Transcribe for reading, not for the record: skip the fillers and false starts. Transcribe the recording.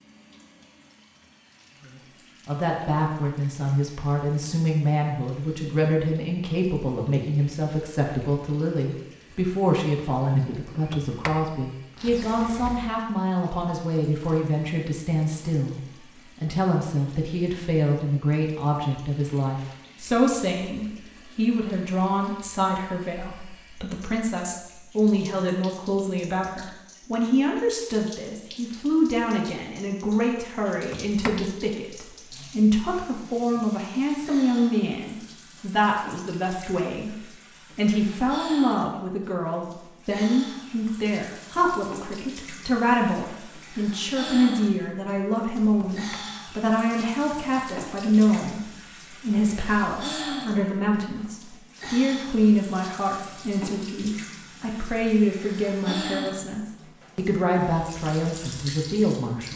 of that backwardness on his part in assuming manhood which had rendered him incapable of making himself acceptable to Lily before she had fallen into the clutches of Crosbie. He had gone some half mile upon his way before he ventured to stand still and tell himself that he had failed in the great object of his life. So saying, he would have drawn aside her veil, but the princess only held it more closely about her. When he understood this, he flew down again in a great hurry into the thicket, and took the form of a handsome young man. That was the best way. And he fell in love with the girl then and there. Hop, little cricket, to Ratibor, and chirp in his ear that I love him only, but that I am held captive by the gnome in his palace under the mountains. Dear queen of my heart, answered he, I pray you to forgive my carelessness. He could ride back triumphant as a field marshal